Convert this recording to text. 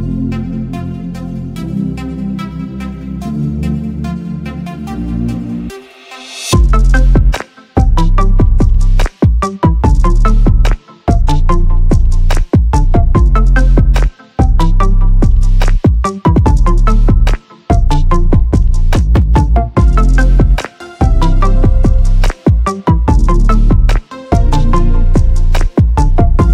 (no speech)